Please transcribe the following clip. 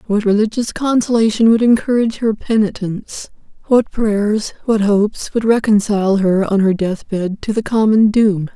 What religious consolation would encourage her penitence? What prayers, what hopes would reconcile her on her deathbed to the common doom?